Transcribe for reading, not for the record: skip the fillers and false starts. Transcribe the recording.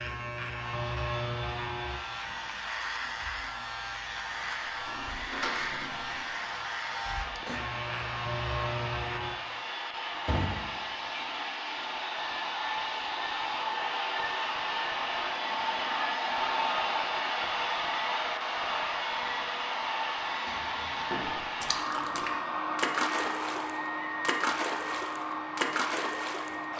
(no speech)